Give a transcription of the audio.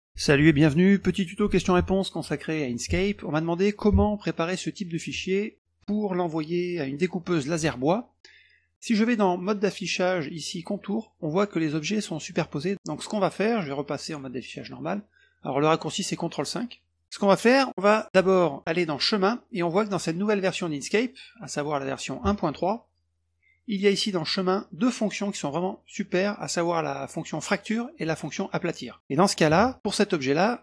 Salut et bienvenue, petit tuto question-réponse consacré à Inkscape. On m'a demandé comment préparer ce type de fichier pour l'envoyer à une découpeuse laser bois. Si je vais dans mode d'affichage, ici contour, on voit que les objets sont superposés. Donc ce qu'on va faire, je vais repasser en mode d'affichage normal. Alors le raccourci c'est CTRL-5. Ce qu'on va faire, on va d'abord aller dans chemin, et on voit que dans cette nouvelle version d'Inkscape, à savoir la version 1.3, il y a ici dans chemin deux fonctions qui sont vraiment super, à savoir la fonction fracture et la fonction aplatir. Et dans ce cas-là, pour cet objet-là,